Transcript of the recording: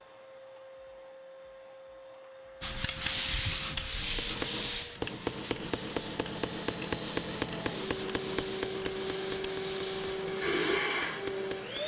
(no speech)